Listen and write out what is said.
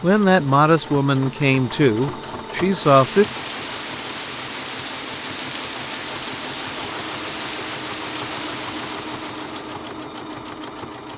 When that modest woman came to, she saw 50